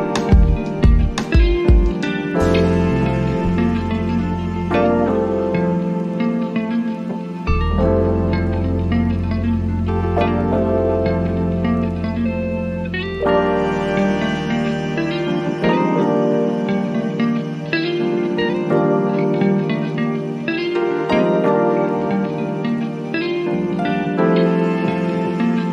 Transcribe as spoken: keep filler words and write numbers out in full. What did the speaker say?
(no speech)